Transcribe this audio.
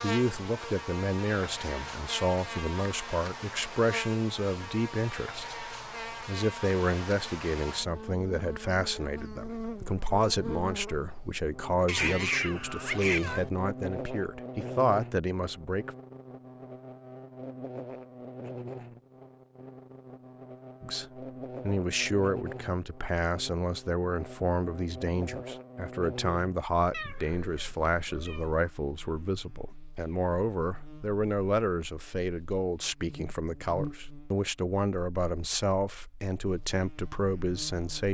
The youth looked at the men nearest him and saw, for the most part, expressions of deep interest, as if they were investigating something that had fascinated them. The composite monster which had caused the other troops to flee had not then appeared. He thought that he must break and he was sure it would come to pass unless they were informed of these dangers. After a time, the hot, dangerous flashes of the rifles were visible, and moreover, there were no letters of faded gold speaking from the colors. He wished to wonder about himself and to attempt to probe his sensations.